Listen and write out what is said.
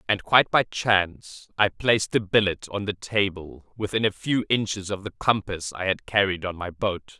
and quite by chance I placed the billet on the table within a few inches of the compass I had carried on my boat.